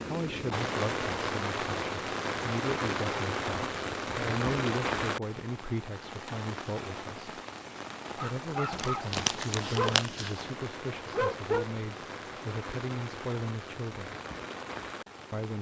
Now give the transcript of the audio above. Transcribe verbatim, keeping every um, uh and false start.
How I should have loved her, said Nastasia, immediately breaking off that. But I know you wish to avoid any pretext for finding fault with us. Whatever was taken, you will bring round to the superstitiousness of old maids or the petting and spoiling of children. Why, when